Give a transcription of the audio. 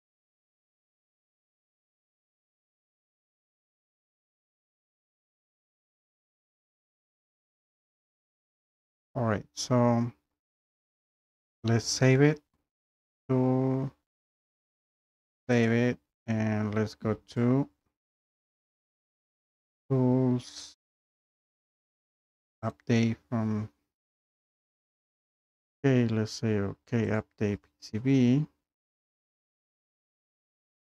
All right, so let's save it. To save it, and let's go to tools, update from. Okay, let's say okay, update PCB.